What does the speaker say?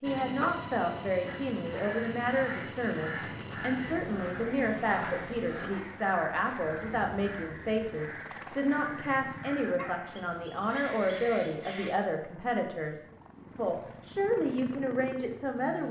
He had not felt very keenly over the matter of the service, and certainly the mere fact that Peter could eat sour apples without making faces did not cast any reflection on the honor or ability of the other competitors. "Well, surely you can arrange it some other